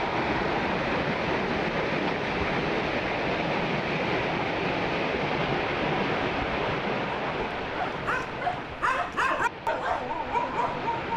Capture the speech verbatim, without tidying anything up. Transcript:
(no speech)